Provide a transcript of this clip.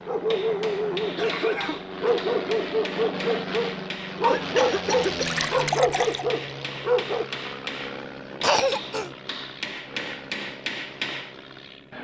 (no speech)